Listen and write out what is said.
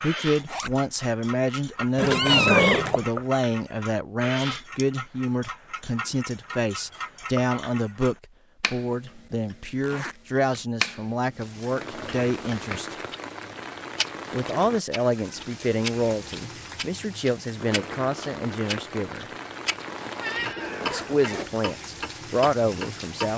Who could once have imagined another reason for the laying of that round, good-humoured, contented face down on the book board than pure drowsiness from lack of work-day interest? With all this elegance befitting royalty, Mr. Childs has been a constant and generous giver. Exquisite plants, brought over from South